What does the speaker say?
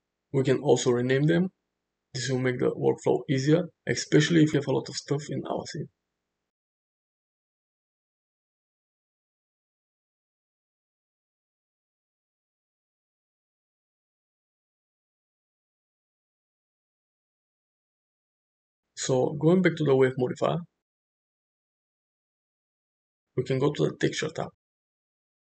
We can also rename them. This will make the workflow easier, especially if you have a lot of stuff in our scene. So going back to the wave modifier, we can go to the texture tab.